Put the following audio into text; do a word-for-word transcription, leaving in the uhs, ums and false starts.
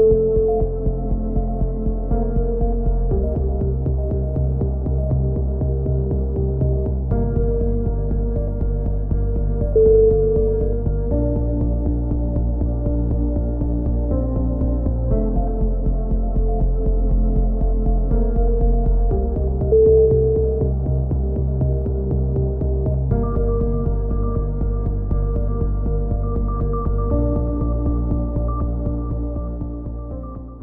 (no speech)